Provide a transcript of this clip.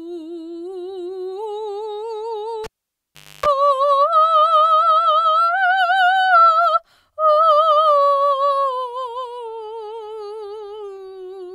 (no speech)